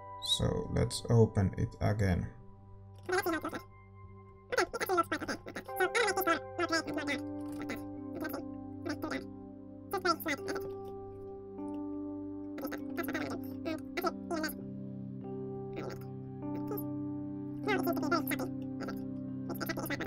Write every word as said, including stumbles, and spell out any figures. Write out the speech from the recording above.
So let's open it again.